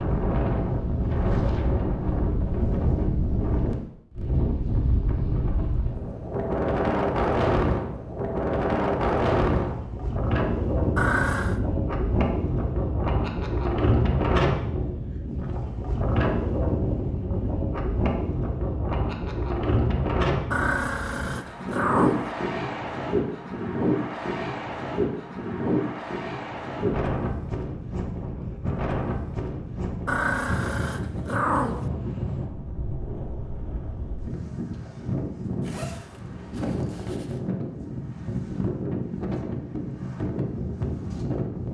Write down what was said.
(no speech)